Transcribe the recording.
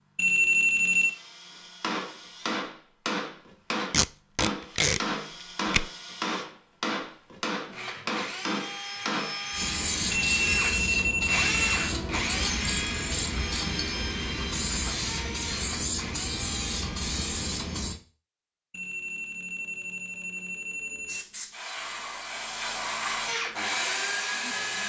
(no speech)